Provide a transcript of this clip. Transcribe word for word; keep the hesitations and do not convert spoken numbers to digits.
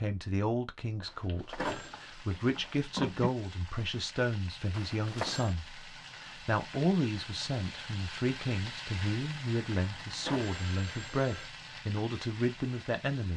came to the old king's court with rich gifts of gold and precious stones for his younger son. Now all these were sent from the three kings to whom he had lent his sword and loaf of bread, in order to rid them of their enemies